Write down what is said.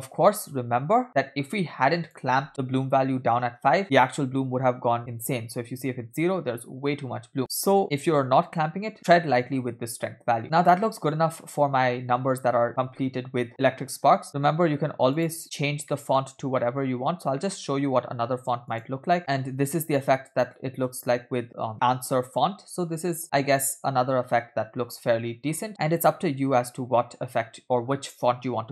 Of course, remember that if we hadn't clamped the bloom value down at 5, the actual bloom would have gone insane. So if you see if it's 0, there's way too much bloom. So if you're not clamping it, tread lightly with the strength value. Now that looks good enough for my numbers that are completed with Electric Sparks. Remember, you can always change the font to whatever you want. So I'll just show you what another font might look like. And this is the effect that it looks like with Answer font. So this is, I guess, another effect that looks fairly decent. And it's up to you as to what effect or which font you want to